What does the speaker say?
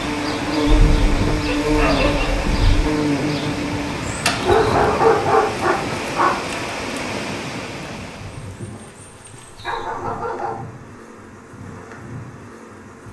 (no speech)